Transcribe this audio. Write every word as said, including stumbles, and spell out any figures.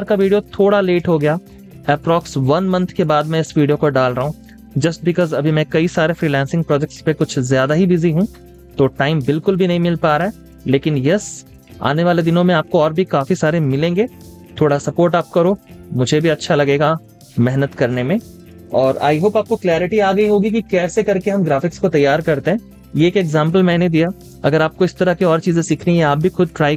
का वीडियो थोड़ा लेट हो गया, अप्रॉक्स वन मंथ के बाद मैं इस वीडियो को डाल रहा हूँ, जस्ट बिकॉज अभी मैं कई सारे फ्रीलांसिंग प्रोजेक्ट्स पे कुछ ज्यादा ही बिजी हूँ, तो टाइम बिल्कुल भी नहीं मिल पा रहा है। लेकिन यस, आने वाले दिनों में आपको और भी काफी सारे मिलेंगे। थोड़ा सपोर्ट आप करो, मुझे भी अच्छा लगेगा मेहनत करने में। और आई होप आपको क्लैरिटी आ गई होगी कि कैसे करके हम ग्राफिक्स को तैयार करते हैं। ये एक एग्जाम्पल मैंने दिया। अगर आपको इस तरह की और चीजें सीखनी है, आप भी खुद ट्राई